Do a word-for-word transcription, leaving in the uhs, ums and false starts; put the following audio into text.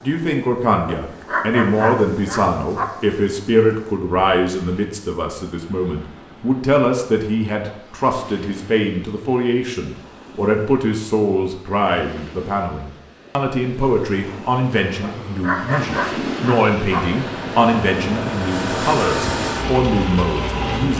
Do you think Orkanya, any more than Pisano, if his spirit could rise in the midst of us at this moment, would tell us that he had trusted his fame to the foliation, or had put his soul's pride into the paneling? In poetry, on invention of new measures, nor in painting, on invention of new colors, or new modes of music.